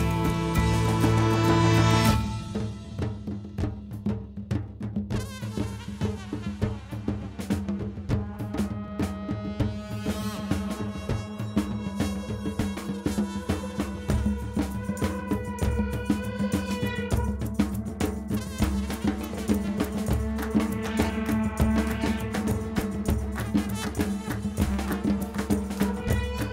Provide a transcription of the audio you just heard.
(no speech)